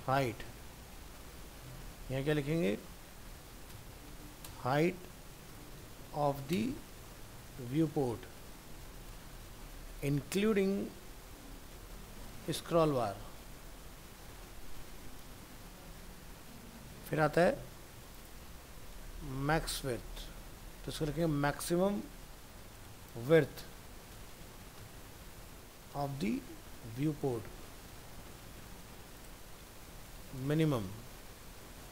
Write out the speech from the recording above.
Height, यहाँ क्या लिखेंगे, height of the view port including scroll बार। फिर आता है मैक्स विड्थ, तो इसको लिखेंगे maximum width of the view port, minimum